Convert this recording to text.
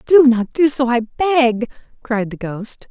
"Do not do so, I beg," cried the ghost.